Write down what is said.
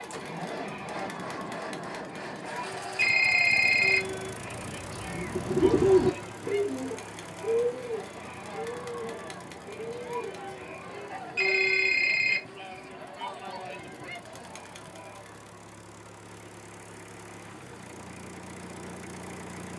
(no speech)